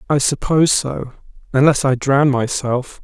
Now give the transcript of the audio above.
I suppose so, unless I drown myself.